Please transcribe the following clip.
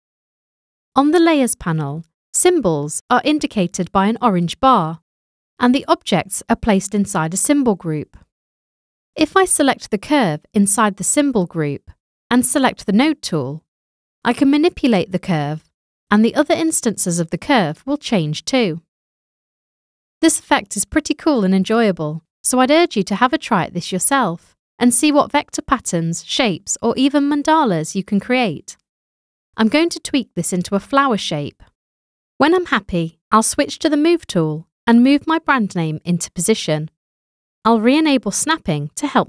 On the Layers panel, symbols are indicated by an orange bar, and the objects are placed inside a symbol group. If I select the curve inside the symbol group and select the Node tool, I can manipulate the curve, and the other instances of the curve will change too. This effect is pretty cool and enjoyable, so I'd urge you to have a try at this yourself and see what vector patterns, shapes, or even mandalas you can create. I'm going to tweak this into a flower shape. When I'm happy, I'll switch to the Move tool and move my brand name into position. I'll re-enable snapping to help